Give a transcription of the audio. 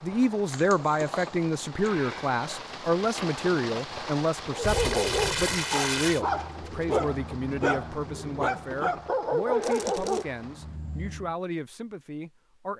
The evils thereby affecting the superior class are less material and less perceptible, but equally real. Praiseworthy community of purpose and welfare, loyalty to public ends, mutuality of sympathy are